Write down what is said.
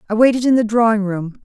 I waited in the drawing room,